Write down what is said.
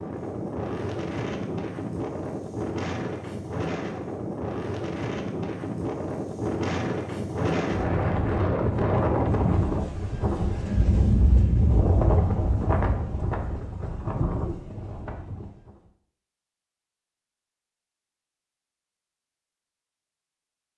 (no speech)